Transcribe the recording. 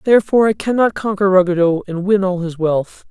Therefore I cannot conquer Ruggedo and win all his wealth.